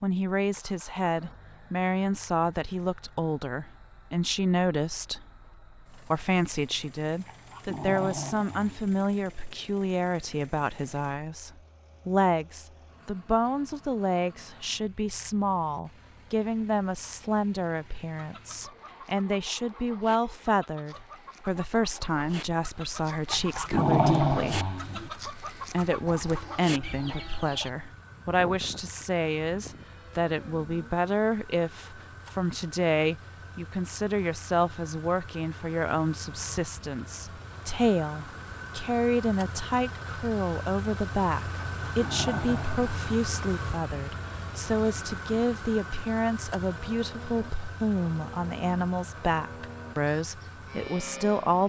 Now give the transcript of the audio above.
When he raised his head, Marian saw that he looked older, and she noticed, or fancied she did, that there was some unfamiliar peculiarity about his eyes. Legs. The bones of the legs should be small, giving them a slender appearance, and they should be well feathered. For the first time Jasper saw her cheeks color deeply, and it was with anything but pleasure. What I wish to say is, that it will be better if, from today, you consider yourself as working for your own subsistence. Tail. Carried in a tight curl over the back. It should be profusely feathered, so as to give the appearance of a beautiful plume on the animal's back. Rose, it was still all